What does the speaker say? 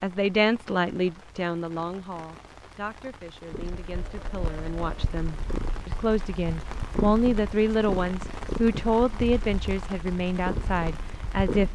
As they danced lightly down the long hall, Dr. Fisher leaned against a pillar and watched them. It closed again. Only the 3 little ones who told the adventures had remained outside, as if